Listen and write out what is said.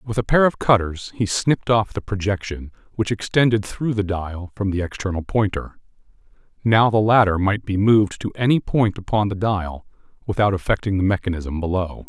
With a pair of cutters, he snipped off the projection, which extended through the dial from the external pointer. Now the latter might be moved to any point upon the dial without affecting the mechanism below.